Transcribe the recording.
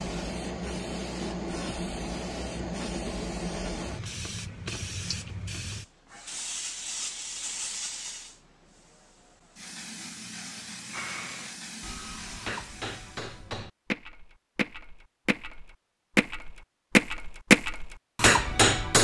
(no speech)